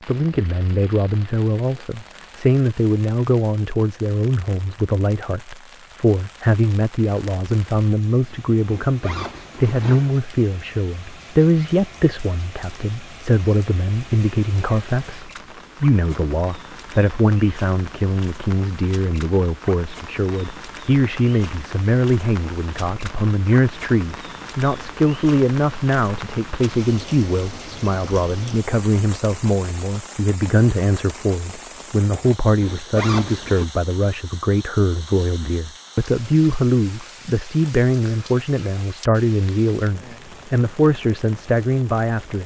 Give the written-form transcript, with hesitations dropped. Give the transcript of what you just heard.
The Lincoln men bade Robin farewell also, saying that they would now go on towards their own homes with a light heart, for, having met the outlaws and found them most agreeable company, they had no more fear of Sherwood. "There is yet this one, Captain," said one of the men, indicating Carfax. "You know the law, that if one be found killing the king's deer in the royal forest of Sherwood, he or she may be summarily hanged when caught upon the nearest tree." "Not skillfully enough now to take place against you, Will," smiled Robin, recovering himself more and more. He had begun to answer forward, when the whole party was suddenly disturbed by the rush of a great herd of royal deer. With a few halloos, the steed bearing the unfortunate man was started in real earnest, and the foresters sent staggering by after it,